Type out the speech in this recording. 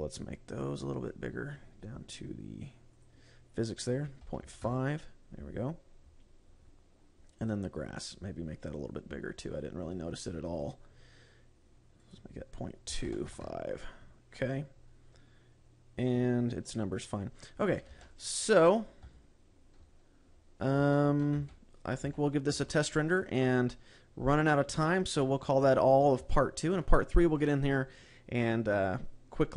Let's make those a little bit bigger down to the physics there, 0.5. There we go. And then the grass, maybe make that a little bit bigger too. I didn't really notice it at all. Let's make it 0.25. Okay. And its number's fine. Okay, so I think we'll give this a test render, and running out of time, so we'll call that all of part 2. And in part 3 we'll get in here and quickly